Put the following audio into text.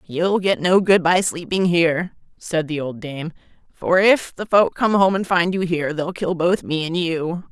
"You'll get no good by sleeping here," said the old dame, "for if the folk come home and find you here, they'll kill both me and you."